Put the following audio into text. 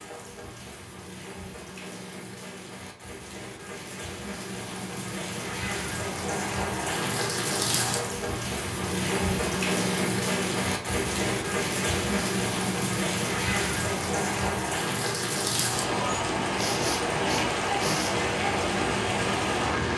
(no speech)